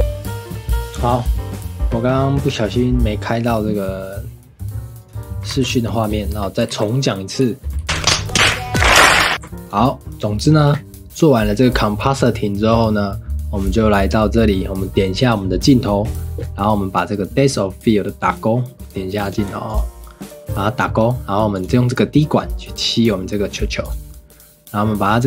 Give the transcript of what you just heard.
好，我刚刚不小心没开到这个视讯的画面，然后再重讲一次。好，总之呢，做完了这个 compositing 之后呢，我们就来到这里，我们点一下我们的镜头，然后我们把这个 depth of field 打勾，点一下镜头，把它打勾，然后我们就用这个滴管去漆我们这个球球，然后我们把它